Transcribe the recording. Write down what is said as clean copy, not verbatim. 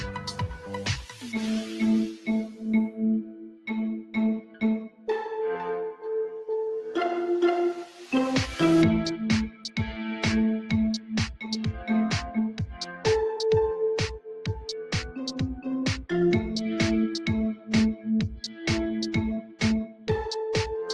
(no speech)